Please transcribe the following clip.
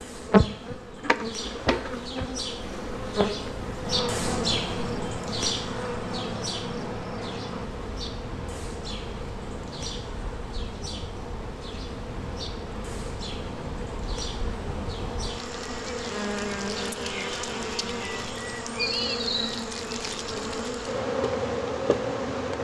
(no speech)